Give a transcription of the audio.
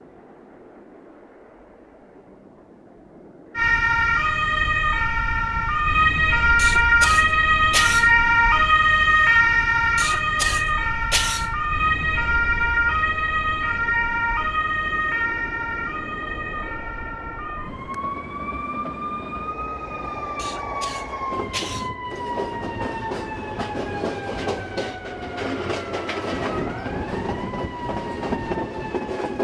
(no speech)